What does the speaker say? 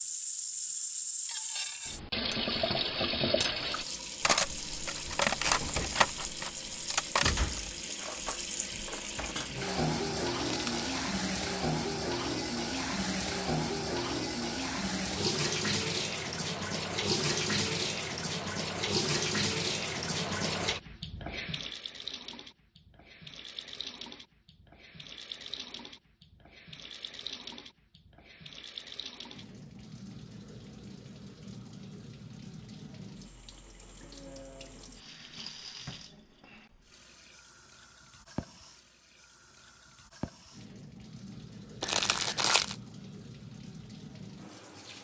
(no speech)